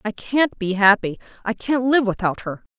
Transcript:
I can't be happy. I can't live without her.